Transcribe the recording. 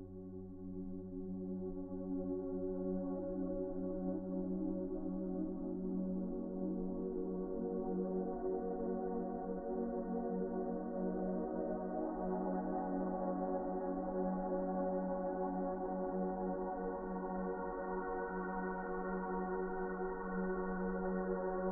(no speech)